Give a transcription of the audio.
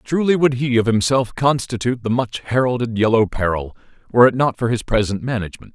Truly would he of himself constitute the much-heralded Yellow Peril, were it not for his present management.